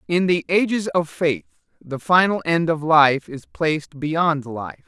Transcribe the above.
In the ages of faith, the final end of life is placed beyond life.